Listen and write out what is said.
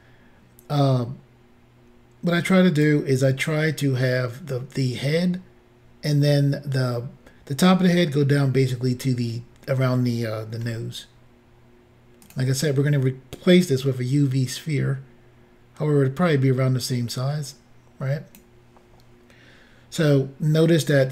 What I try to do is I try to have the head and then the top of the head go down basically to around the nose. Like I said, we're going to replace this with a UV sphere. However, it'd probably be around the same size, right? So notice that